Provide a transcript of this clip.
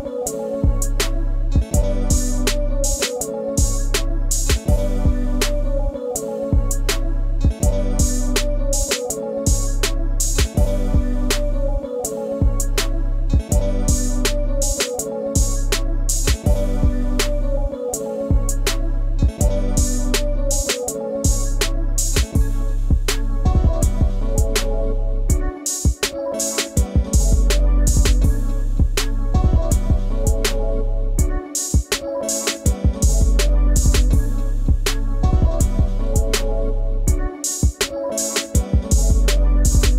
(no speech)